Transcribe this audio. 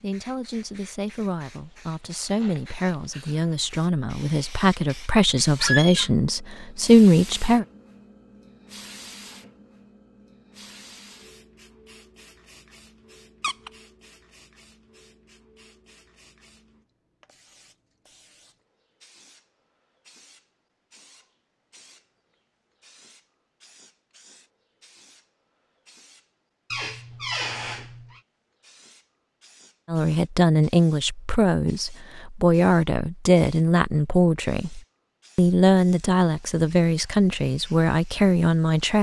The intelligence of the safe arrival, after so many perils of the young astronomer with his packet of precious observations, soon reached Paris. Mallory had done in English prose, Boiardo did in Latin poetry. He learned the dialects of the various countries where I carry on my trade.